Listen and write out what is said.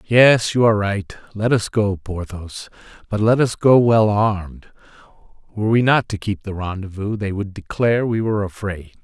Yes, you are right. Let us go, Porthos, but let us go well armed. Were we not to keep the rendezvous, they would declare we were afraid.